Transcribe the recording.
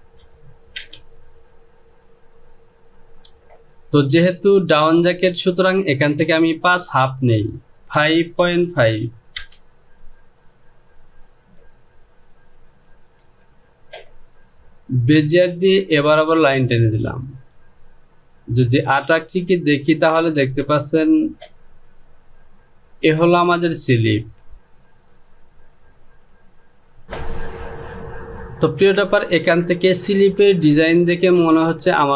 তো যেহেতু down jacket সুতরাং এখান থেকে আমি 5 হাফ নেই 5.5 বেজিয়ার দিয়ে এবার আবার লাইন টেনে দিলাম। যদি আটাকটিকে দেখি তাহলে দেখতে পাচ্ছেন এ হলো আমাদের স্লিপ। তো প্রিয় টপার এখান থেকে স্লিপের ডিজাইন দেখে মনে হচ্ছে আমার